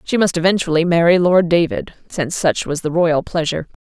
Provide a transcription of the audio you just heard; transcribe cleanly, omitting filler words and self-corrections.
She must eventually marry Lord David, since such was the royal pleasure.